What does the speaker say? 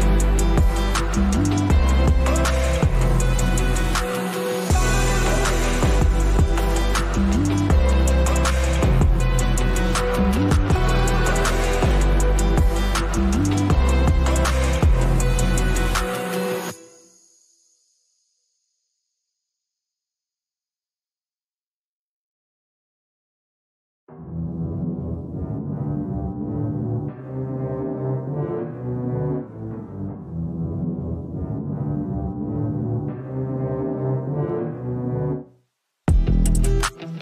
(no speech)